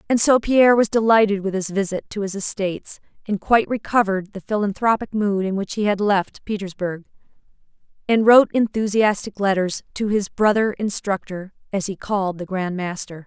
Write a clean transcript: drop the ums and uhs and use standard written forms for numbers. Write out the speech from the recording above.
And so Pierre was delighted with his visit to his estates, and quite recovered the philanthropic mood in which he had left Petersburg, and wrote enthusiastic letters to his brother instructor, as he called the Grand Master.